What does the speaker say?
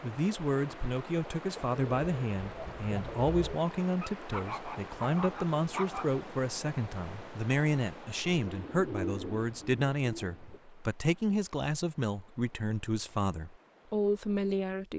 With these words Pinocchio took his father by the hand, and, always walking on tiptoes, they climbed up the monster's throat for a second time. The Marionette, ashamed and hurt by those words, did not answer, but taking his glass of milk returned to his father. "All familiarity